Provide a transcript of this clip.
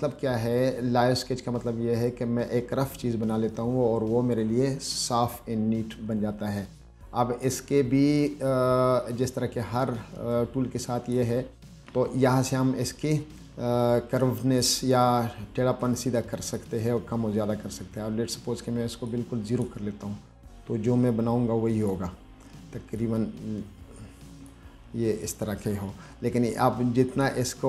मतलब क्या है, लाइव स्केच का मतलब ये है कि मैं एक रफ़ चीज़ बना लेता हूँ और वो मेरे लिए साफ़ एंड नीट बन जाता है। अब इसके भी जिस तरह के हर टूल के साथ ये है, तो यहाँ से हम इसकी कर्वनेस या टेढ़ापन सीधा कर सकते हैं और कम और ज़्यादा कर सकते हैं। अब लेट्स सपोज कि मैं इसको बिल्कुल ज़ीरो कर लेता हूँ, तो जो मैं बनाऊँगा वही होगा, तकरीबन ये इस तरह के हो। लेकिन आप जितना इसको